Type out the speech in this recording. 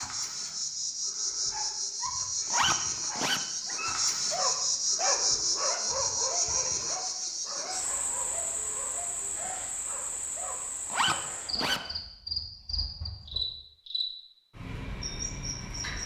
(no speech)